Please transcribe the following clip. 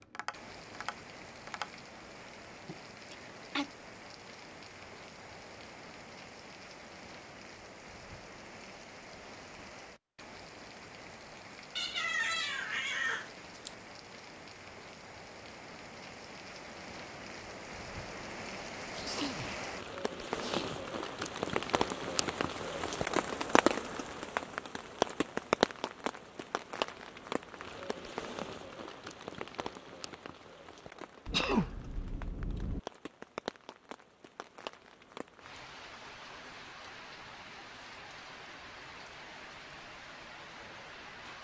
(no speech)